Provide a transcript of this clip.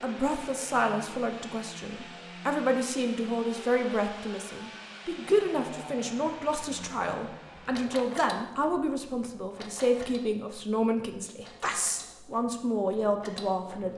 A breathless silence followed the question. Everybody seemed to hold his very breath to listen. Be good enough to finish Lord Gloucester's trial, and until then, I will be responsible for the safekeeping of Sir Norman Kingsley. Yes! Once more yelled the dwarf in a